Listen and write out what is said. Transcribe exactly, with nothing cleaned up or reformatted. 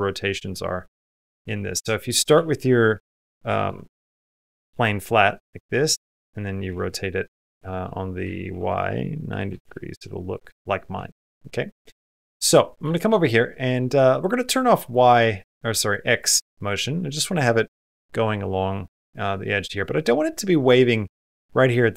rotations are in this. So if you start with your um, plane flat like this, and then you rotate it uh, on the Y ninety degrees, it'll look like mine. Okay. So I'm going to come over here, and uh, we're going to turn off Y, or sorry, X motion. I just want to have it going along uh, the edge here, but I don't want it to be waving right here at